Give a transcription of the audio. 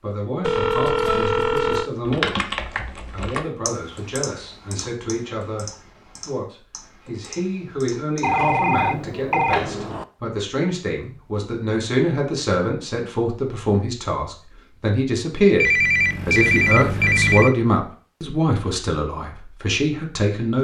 But their wives were talked and was the prettiest of them all. And all the brothers were jealous and said to each other, "What, is he who is only half a man to get the best?" But the strange thing was that no sooner had the servant set forth to perform his task than he disappeared, as if the earth had swallowed him up. His wife was still alive, for she had taken no